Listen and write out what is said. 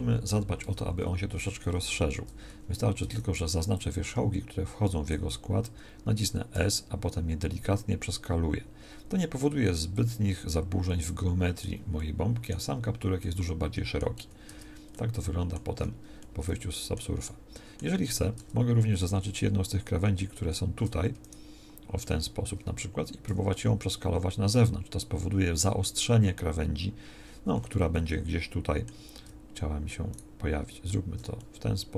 Musimy zadbać o to, aby on się troszeczkę rozszerzył. Wystarczy tylko, że zaznaczę wierzchołki, które wchodzą w jego skład, nacisnę S, a potem je delikatnie przeskaluję. To nie powoduje zbytnich zaburzeń w geometrii mojej bombki, a sam kapturek jest dużo bardziej szeroki. Tak to wygląda potem po wyjściu z Subsurfa. Jeżeli chcę, mogę również zaznaczyć jedną z tych krawędzi, które są tutaj, w ten sposób na przykład, i próbować ją przeskalować na zewnątrz. To spowoduje zaostrzenie krawędzi, która będzie gdzieś tutaj chciała mi się pojawić. Zróbmy to w ten sposób.